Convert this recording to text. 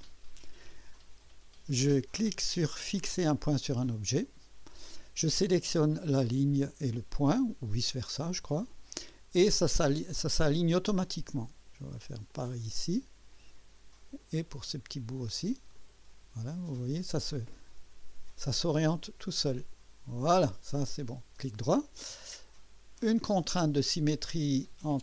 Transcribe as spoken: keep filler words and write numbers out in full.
Je clique sur fixer un point sur un objet. Je sélectionne la ligne et le point, ou vice versa je crois, et ça s'aligne automatiquement. Je vais faire pareil ici, et pour ces petits bouts aussi. Voilà, vous voyez, ça se, ça s'oriente tout seul. Voilà, ça c'est bon. Clic droit. Une contrainte de symétrie entre